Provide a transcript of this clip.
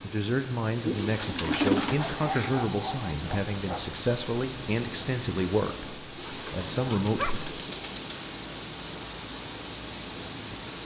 Desert mines in New Mexico show incontrovertible signs of having been successfully and extensively worked. At some remote